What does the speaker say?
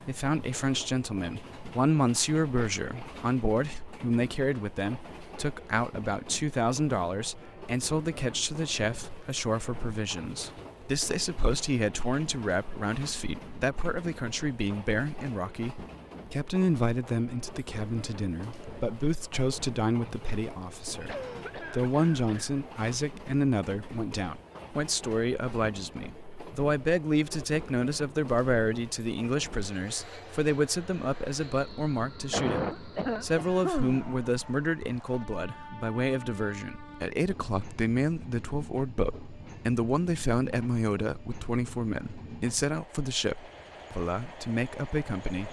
They found a French gentleman, one Monsieur Berger, on board, whom they carried with them, took out about $2,000, and sold the catch to the chef ashore for provisions. This they supposed he had torn to wrap round his feet, that part of the country being bare and rocky. Captain invited them into the cabin to dinner, but Booth chose to dine with the petty officer. Though one Johnson, Isaac, and another went down. White's story obliges me, though I beg leave to take notice of their barbarity to the English prisoners, for they would set them up as a butt or mark to shoot him, several of whom were thus murdered in cold blood, by way of diversion. At 8 o'clock they manned the 12-oared boat, and the one they found at Mayotta with 24 men, and set out for the ship, to make up a company,